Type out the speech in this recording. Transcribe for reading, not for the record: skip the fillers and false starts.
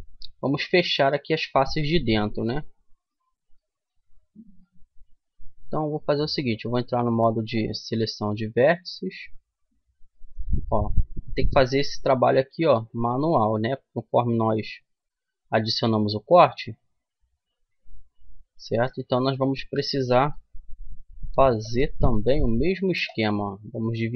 Vamos fechar aqui as faces de dentro, né? Então eu vou fazer o seguinte, eu vou entrar no modo de seleção de vértices. Ó, tem que fazer esse trabalho aqui, ó, manual, né? Conforme nós adicionamos o corte, certo? Então nós vamos precisar fazer também o mesmo esquema. Vamos dividir